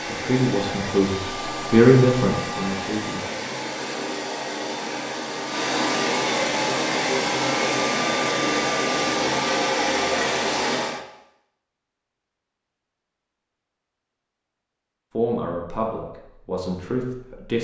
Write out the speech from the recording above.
The film was composed very different from the previous. Form a republic was in truth a